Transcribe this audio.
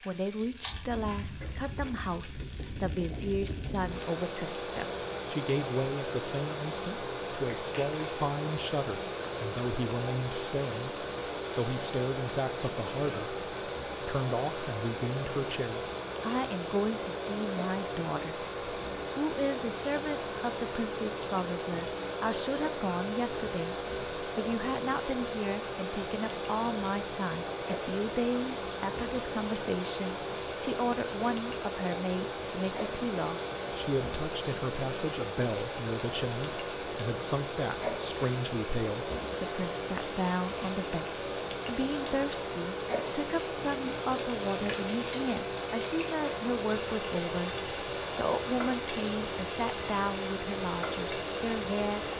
When they reached the last custom house, the vizier's son overtook them. She gave way at the same instant to a slow, fine shudder, and though he remained staring, though he stared in fact but the harder, turned off and regained her chair. I am going to see my daughter, who is a servant of the Princess Balthazar. I should have gone yesterday, if you had not been here and taken up all my time. A few days after this conversation, she ordered one of her maids to make a pilaw. She had touched in her passage a bell near the chimney, and had sunk back, strangely pale. The prince sat down on the bench, and being thirsty, took up some of the water in his hand. As soon as her work was over, the old woman came and sat down with her lodgers. Their heads